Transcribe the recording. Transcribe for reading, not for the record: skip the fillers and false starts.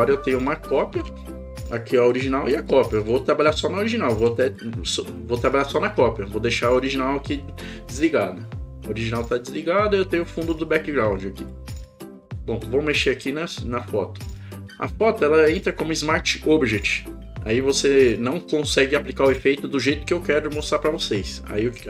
Agora eu tenho uma cópia, aqui a original e a cópia. Eu vou trabalhar só na original, vou trabalhar só na cópia. Vou deixar a original aqui desligada. A original está desligada, eu tenho o fundo do background aqui. Bom, vou mexer aqui na foto. A foto ela entra como Smart Object. Aí você não consegue aplicar o efeito do jeito que eu quero mostrar para vocês. Aí